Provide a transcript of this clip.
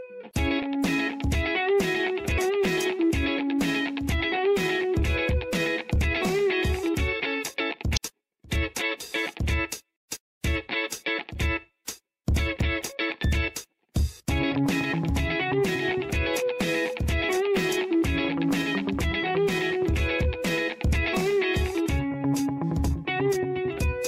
(no speech)